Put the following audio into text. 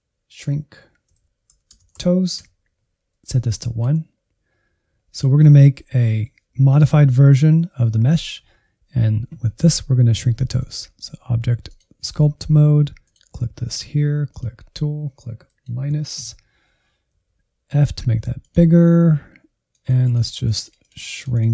shrink toes, set this to 1. So we're going to make a modified version of the mesh, and with this we're going to shrink the toes. So object sculpt mode, click this here, click tool, click minus F to make that bigger, and let's just shrink